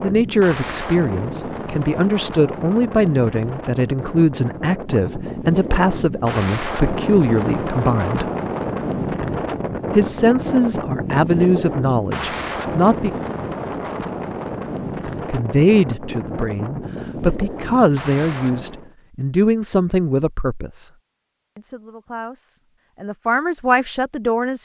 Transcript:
The nature of experience can be understood only by noting that it includes an active and a passive element peculiarly combined. His senses are avenues of knowledge, not conveyed to the brain, but because they are used in doing something with a purpose. Said little Klaus, and the farmer's wife shut the door in his